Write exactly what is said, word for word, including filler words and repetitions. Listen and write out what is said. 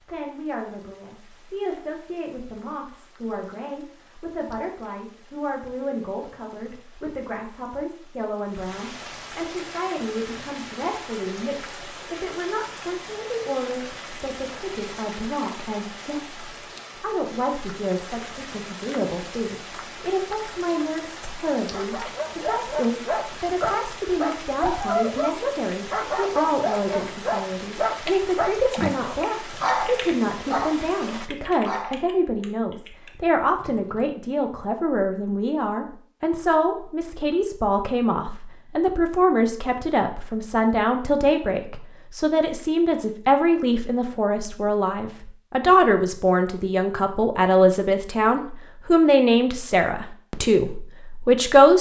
Then we are liberal. We associate with the moths, who are gray; with the butterflies, who are blue and gold colored; with the grasshoppers, yellow and brown; and society would become dreadfully mixed if it were not centrally in order that the crickets are black and jet. I don't like to hear of such disagreeable things. It affects my nerves terribly. The fact is, that a class to be looked down upon is necessary to all elegant society, and if the crickets were not black, we could not keep them down, because, as everybody knows, they are often a great deal cleverer than we are." And so Miss Katy's ball came off, and the performers kept it up from sundown till daybreak, so that it seemed as if every leaf in the forest were alive. A daughter was born to the young couple at Elizabethtown, whom they named Sarah, too, which goes